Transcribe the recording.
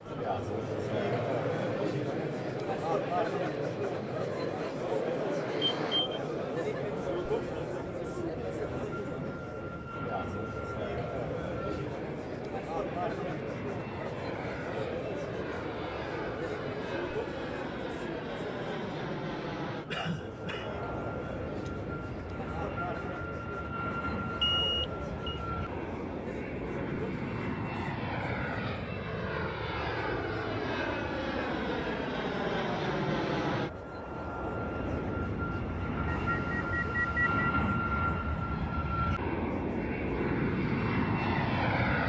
(no speech)